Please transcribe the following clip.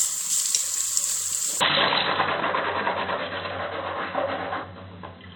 (no speech)